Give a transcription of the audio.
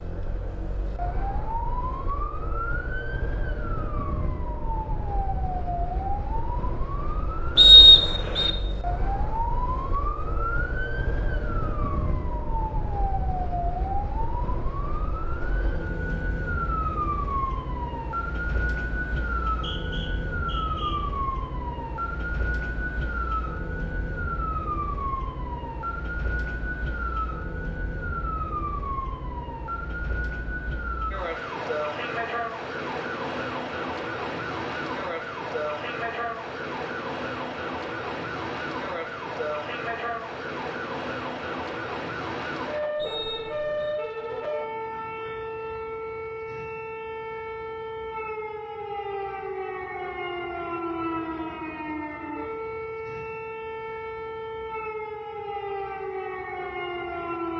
(no speech)